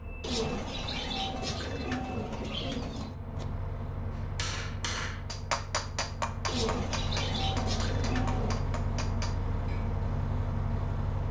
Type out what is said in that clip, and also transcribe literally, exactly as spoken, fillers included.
(no speech)